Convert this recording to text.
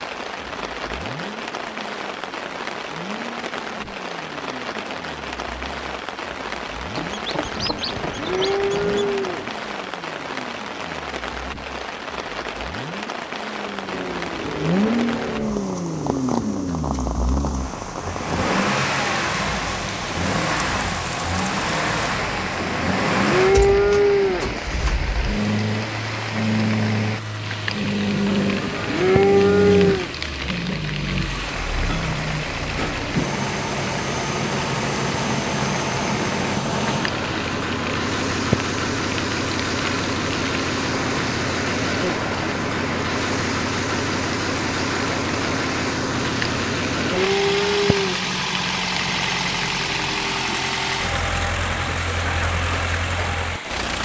(no speech)